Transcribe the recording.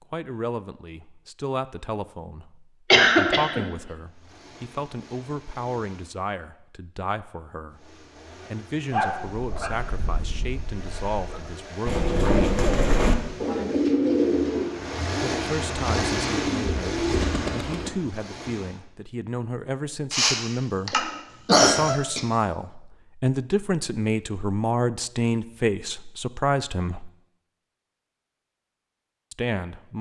Quite irrelevantly, still at the telephone, and talking with her, he felt an overpowering desire to die for her, and visions of heroic sacrifice shaped and dissolved in his worldly brain. For the first time since he had known her, and he too had the feeling that he had known her ever since he could remember, he saw her smile, and the difference it made to her marred, stained face surprised him. Stand.